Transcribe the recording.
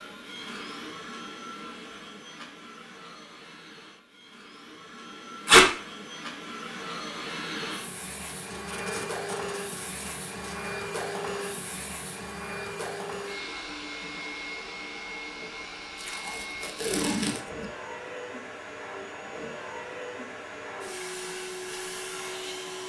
(no speech)